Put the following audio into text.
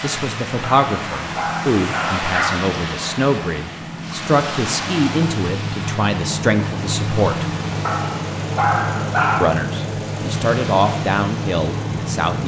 This was the photographer who, in passing over the snow bridge, struck his ski into it to try the strength of the support. Runners. He started off downhill in the southeast